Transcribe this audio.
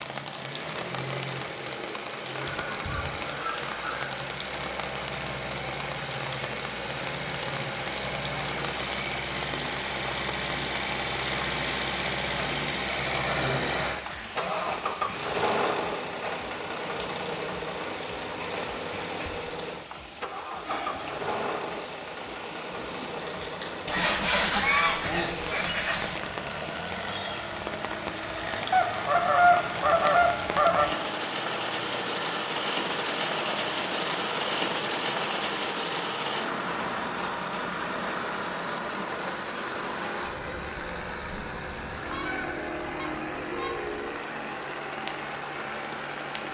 (no speech)